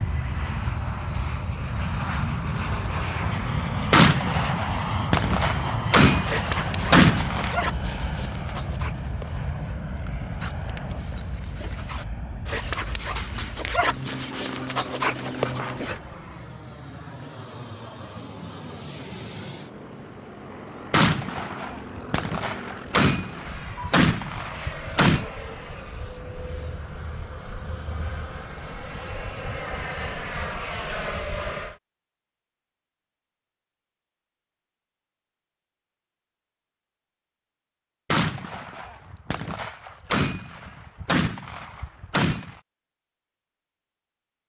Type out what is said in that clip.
(no speech)